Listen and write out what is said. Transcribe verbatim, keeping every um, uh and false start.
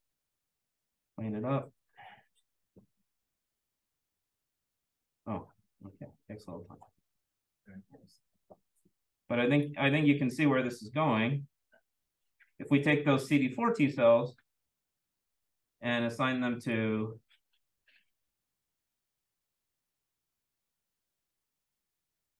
Clean it up. Oh, okay, takes a little time. But I think I think you can see where this is going. If we take those C D four T cells and assign them to